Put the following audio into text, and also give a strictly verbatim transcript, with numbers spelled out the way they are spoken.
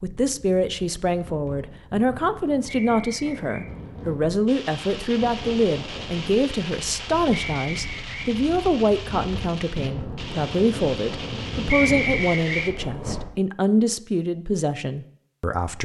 With this spirit she sprang forward, and her confidence did not deceive her. Her resolute effort threw back the lid, and gave to her astonished eyes the view of a white cotton counterpane, properly folded, reposing at one end of the chest, in undisputed possession. After